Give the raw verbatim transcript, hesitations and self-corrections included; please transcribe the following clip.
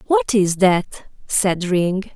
"What is that?" said Ring.